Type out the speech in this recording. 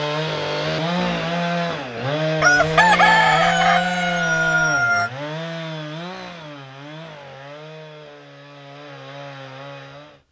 (no speech)